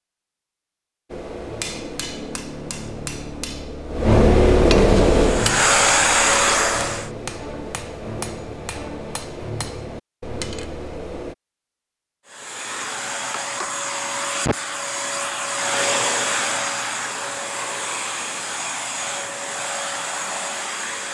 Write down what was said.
(no speech)